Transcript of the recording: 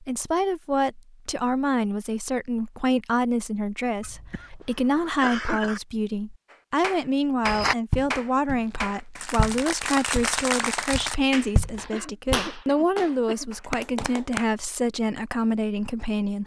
In spite of what, to our mind, was a certain quaint oddness in her dress, it could not hide Paula's beauty. I went meanwhile and filled the watering pot, while Louis tried to restore the crushed pansies as best he could. No wonder Louis was quite content to have such an accommodating companion.